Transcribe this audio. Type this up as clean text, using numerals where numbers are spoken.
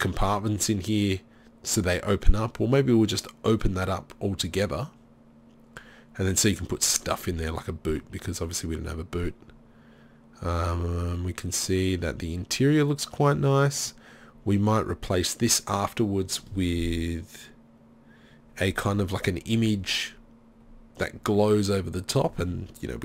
compartments in here so they open up, or maybe we'll just open that up altogether, and then so you can put stuff in there like a boot, because obviously we don't have a boot. We can see that the interior looks quite nice. We might replace this afterwards with a kind of like an image that glows over the top, and you know,